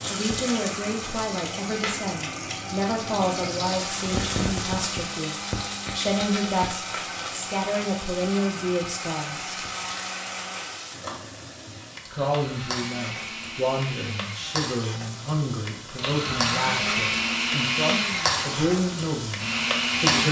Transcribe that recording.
a region where gray twilight ever descends, never falls on wide sage-green pasture fields, shedding her dusk, scattering a perennial dew of stars. Crawling through night, wandering, shivering, hungry, provoking laughter, in front, a brilliant nobleman, his